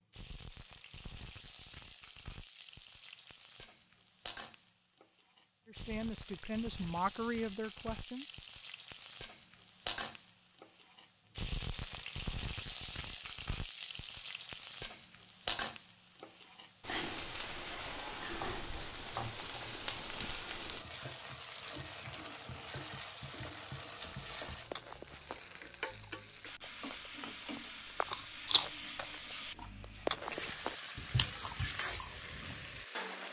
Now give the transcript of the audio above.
Understand the stupendous mockery of their questions?